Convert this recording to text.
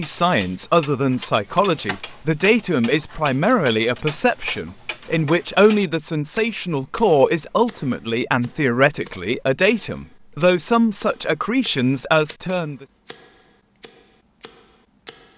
science other than psychology, the datum is primarily a perception, in which only the sensational core is ultimately and theoretically a datum, though some such accretions as turn the